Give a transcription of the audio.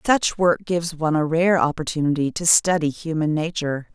Such work gives one a rare opportunity to study human nature.